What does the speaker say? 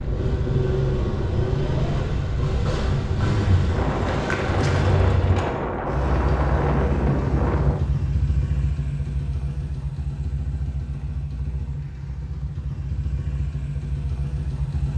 (no speech)